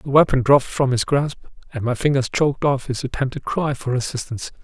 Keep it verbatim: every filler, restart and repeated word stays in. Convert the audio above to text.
The weapon dropped from his grasp, and my fingers choked off his attempted cry for assistance.